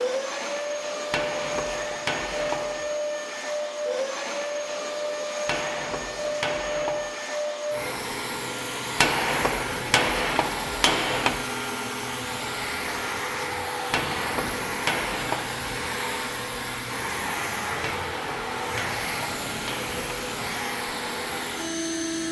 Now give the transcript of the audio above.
(no speech)